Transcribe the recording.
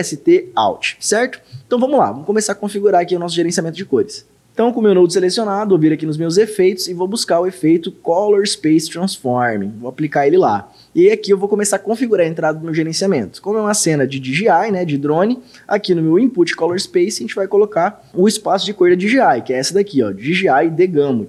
ST Out, certo? Então vamos lá, vamos começar a configurar aqui o nosso gerenciamento de cores. Então, com o meu node selecionado, vou vir aqui nos meus efeitos e vou buscar o efeito Color Space Transforming. Vou aplicar ele lá. E aqui eu vou começar a configurar a entrada do meu gerenciamento. Como é uma cena de DJI, né, de drone, aqui no meu Input Color Space a gente vai colocar o espaço de cor da DJI, que é essa daqui, ó, DJI The Gamut.